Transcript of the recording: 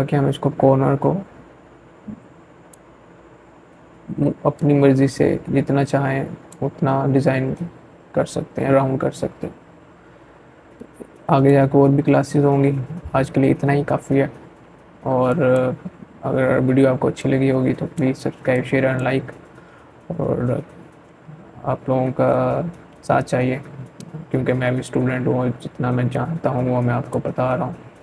कि हम इसको कॉर्नर को अपनी मर्ज़ी से जितना चाहें उतना डिज़ाइन कर सकते हैं, राउंड कर सकते हैं। आगे जाकर और भी क्लासेस होंगी, आज के लिए इतना ही काफ़ी है। और अगर वीडियो आपको अच्छी लगी होगी तो please subscribe, share and like. और आप लोगों का साथ चाहिए क्योंकि मैं भी स्टूडेंट हूँ, जितना मैं जानता हूँ वो मैं आपको बता रहा हूँ।